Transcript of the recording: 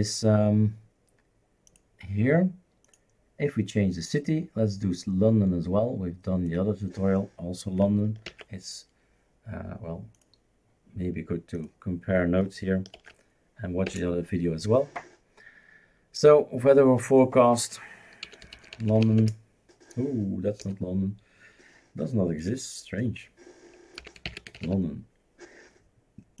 is here. If we change the city, let's do London as well. We've done the other tutorial, also London. It's well, maybe good to compare notes here and watch the other video as well. So weather or forecast, London. Oh, that's not London. Does not exist. Strange. London.